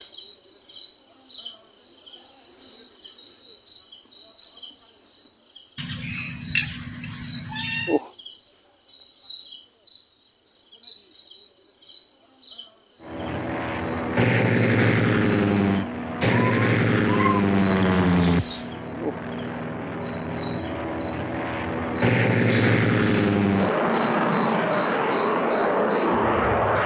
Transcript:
(no speech)